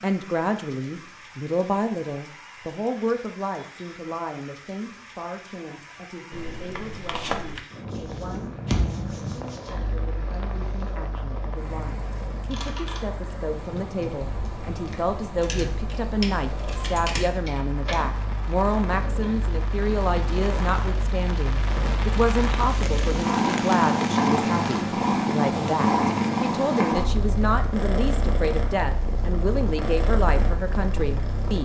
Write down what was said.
And gradually, little by little, the whole worth of life seemed to lie in the faint, far chance of his being able to achieve the one after the unreasoning action of his life. He took his stethoscope from the table, and he felt as though he had picked up a knife to stab the other man in the back. Moral maxims and ethereal ideas notwithstanding, it was impossible for him to be glad that she was happy. Like that, he told her that she was not in the least afraid of death, and willingly gave her life for her country. B.